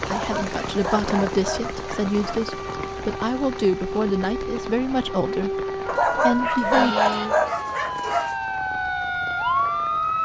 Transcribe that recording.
I haven't got to the bottom of this yet, said Eustace, but I will do before the night is very much older. And he